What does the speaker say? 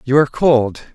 You're cold.